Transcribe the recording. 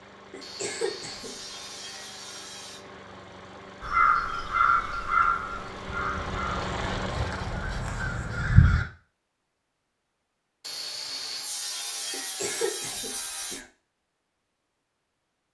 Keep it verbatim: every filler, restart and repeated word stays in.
(no speech)